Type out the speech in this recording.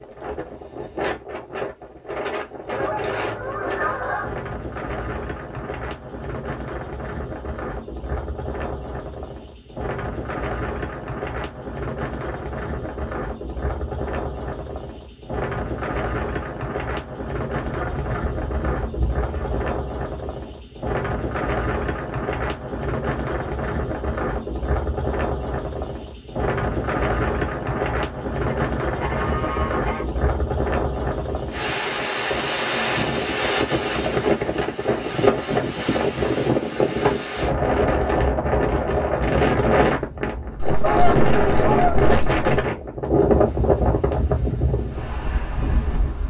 (no speech)